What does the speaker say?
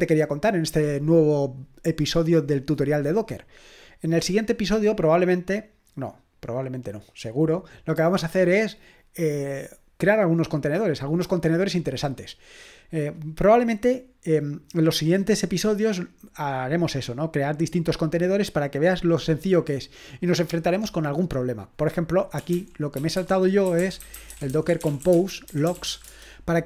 te quería contar en este nuevo episodio del tutorial de Docker. En el siguiente episodio seguro, lo que vamos a hacer es crear algunos contenedores interesantes. Probablemente en los siguientes episodios haremos eso, ¿no? Crear distintos contenedores para que veas lo sencillo que es y nos enfrentaremos con algún problema. Por ejemplo, aquí lo que me he saltado yo es el Docker Compose logs para